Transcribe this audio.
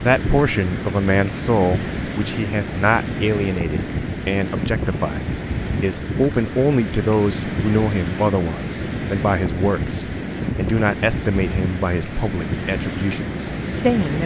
that portion of a man's soul which he has not alienated and objectified is open only to those who know him otherwise than by his works, and do not estimate him by his public attributions. Saying